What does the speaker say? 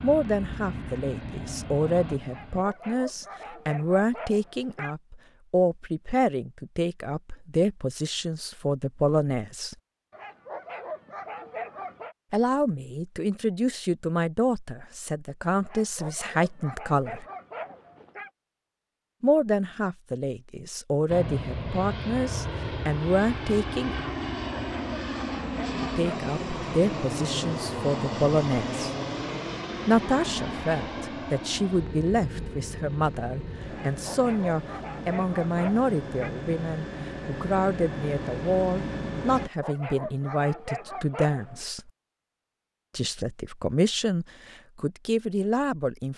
More than half the ladies already had partners and were taking up or preparing to take up their positions for the Polonaise. "Allow me to introduce you to my daughter," said the Countess with heightened color. More than half the ladies already had partners and were taking up to take up their positions for the Polonaise. Natasha felt that she would be left with her mother and Sonia among a minority of women who crowded near the wall, not having been invited to dance. The Legislative Commission could give reliable information